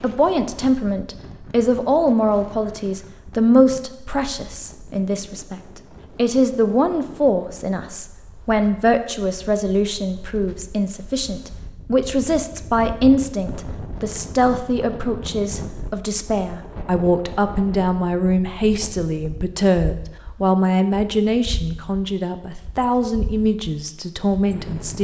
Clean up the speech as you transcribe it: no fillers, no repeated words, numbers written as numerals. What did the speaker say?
A buoyant temperament is of all moral qualities the most precious in this respect. It is the one force in us, when virtuous resolution proves insufficient, which resists by instinct the stealthy approaches of despair. I walked up and down my room hastily and perturbed, while my imagination conjured up 1,000 images to torment and still